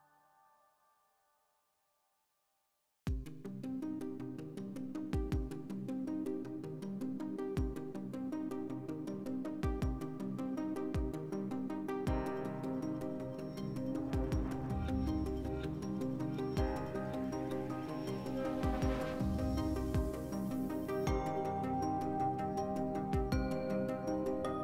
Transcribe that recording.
(no speech)